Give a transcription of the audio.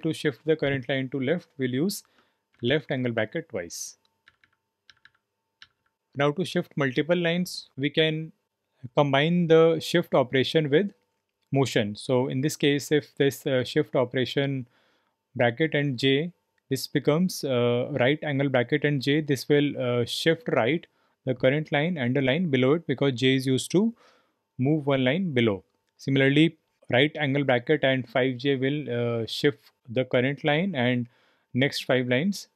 to shift the current line to left, we'll use left angle bracket twice. Now to shift multiple lines, we can combine the shift operation with motion. So in this case, if this shift operation bracket and J, this becomes right angle bracket and J, this will shift right the current line and the line below it, because J is used to move one line below. Similarly, right angle bracket and 5J will shift the current line and next 5 lines